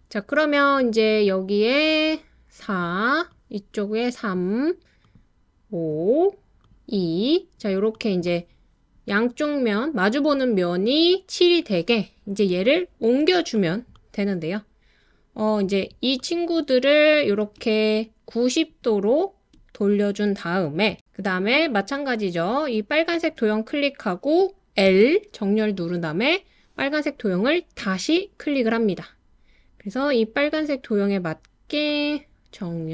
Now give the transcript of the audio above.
자, 그러면 이제 여기에 4, 이쪽에 3, 5, 2. 자, 요렇게 이제 양쪽 면, 마주보는 면이 7이 되게 이제 얘를 옮겨주면 되는데요. 이제 이 친구들을 이렇게 90도로 돌려준 다음에 그 다음에 마찬가지죠. 이 빨간색 도형 클릭하고 L 정렬 누른 다음에 빨간색 도형을 다시 클릭을 합니다. 그래서 이 빨간색 도형에 맞게 정렬